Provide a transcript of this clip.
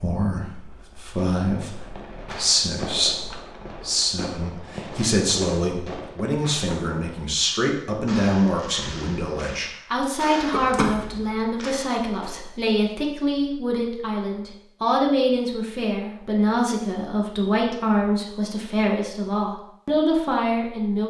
4, 5, 6, 7. He said slowly, wetting his finger and making straight up and down marks on the window ledge. Outside the harbor of the land of the Cyclops lay a thickly wooded island. All the maidens were fair, but Nausicaa of the white arms was the fairest of all. Build a fire and milk